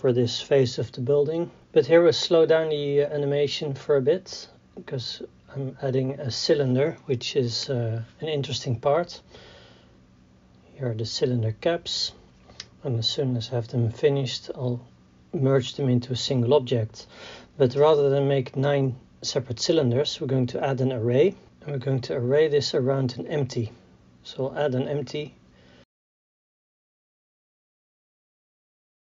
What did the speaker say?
for this phase of the building. But here we'll slow down the animation for a bit, because I'm adding a cylinder, which is an interesting part. Here are the cylinder caps, and as soon as I have them finished, I'll merge them into a single object. But rather than make 9 separate cylinders, we're going to add an array, and we're going to array this around an empty. So I'll add an empty.